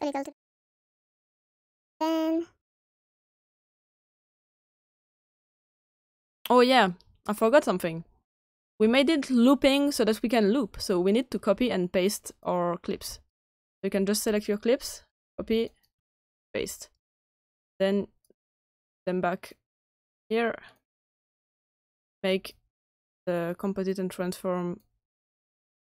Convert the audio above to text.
Then oh yeah, I forgot something. We made it looping so that we can loop. So we need to copy and paste our clips. You can just select your clips, copy, paste. Then back here. Make the composite and transform